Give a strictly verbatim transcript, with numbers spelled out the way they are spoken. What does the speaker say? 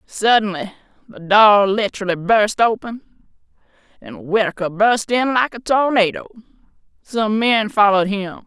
Suddenly, the door literally burst open, and Whitaker burst in like a tornado. Some men followed him,